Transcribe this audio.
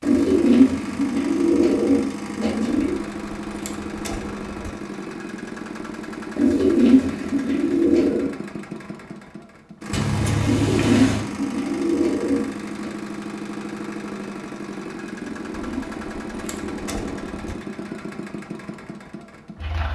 (no speech)